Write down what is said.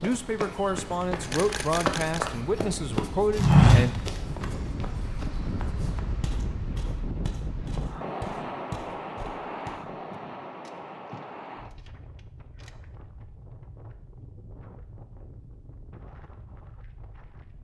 Newspaper correspondents wrote broadcast and witnesses were quoted and...